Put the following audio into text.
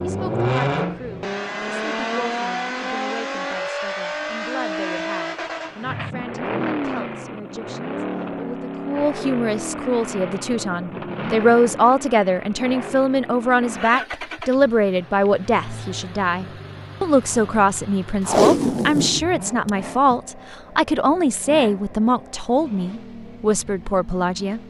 He spoke the heart of the crew. The sleepy Wolfmen had been awakened by the struggle, and blood they would have, not frantically like Celts or Egyptians, but with the cool, humorous cruelty of the Teuton. They rose all together, and turning Philemon over on his back, deliberated by what death he should die. Don't look so cross at me, Prince Wolf. I'm sure it's not my fault. I could only say what the monk told me, whispered poor Pelagia.